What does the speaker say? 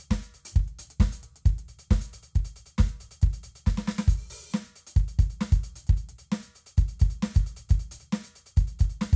(no speech)